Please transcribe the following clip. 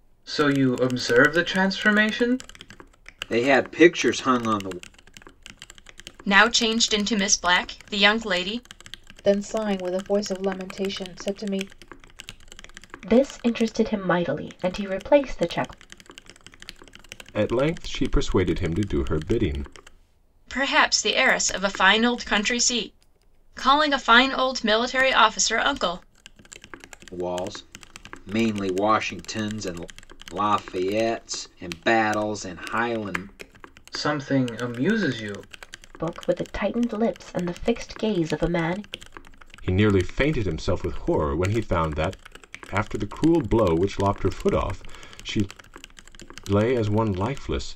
So you observed the transformation? They had pictures hung on the wall. Now changed into Miss Black, the young lady. Then sighing with a voice of lamentation, said to me, This interested him mightily, and he replaced the check. At length she persuaded him to do her bidding. Perhaps the heiress of a fine old country seat, calling a fine old military officer uncle. Walls, mainly Washingtons and Lafayettes and battles and Highland. Something amuses you. Book with the tightened lips and the fixed gaze of a man. He nearly fainted himself with horror when he found that, after the cruel blow which lopped her foot off, she lay as one lifeless,